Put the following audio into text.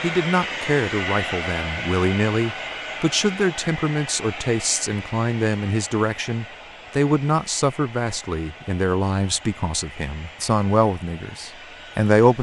He did not care to rifle them willy-nilly, but should their temperaments or tastes incline them in his direction, they would not suffer vastly in their lives because of him. It's on well with niggers, and they open